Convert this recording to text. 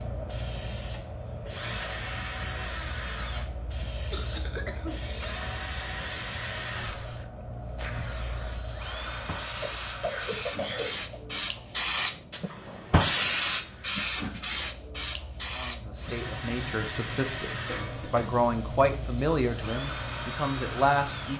Nature subsisted, by growing quite familiar to him, becomes at last